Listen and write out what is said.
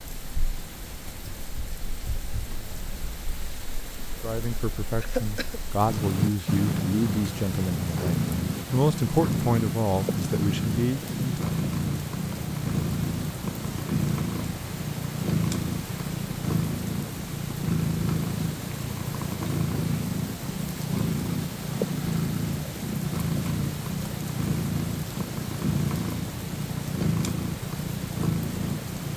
Striving for perfection, God will use you to lead these gentlemen in the way. The most important point of all is that we should be